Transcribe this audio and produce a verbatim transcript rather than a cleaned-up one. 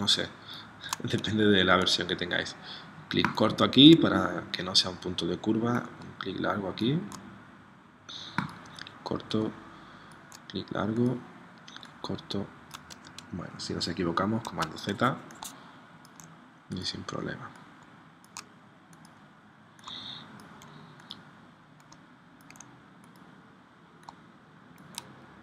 no sé, depende de la versión que tengáis. Clic corto aquí para que no sea un punto de curva, un clic largo aquí, corto, clic largo, corto. Bueno, si nos equivocamos, comando Z y sin problema.